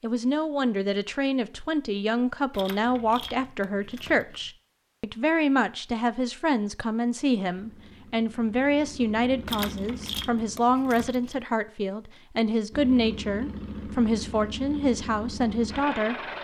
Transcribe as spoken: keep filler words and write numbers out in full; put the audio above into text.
It was no wonder that a train of twenty young couple now walked after her to church, liked very much to have his friends come and see him, and from various united causes, from his long residence at Hartfield, and his good nature, from his fortune, his house, and his daughter,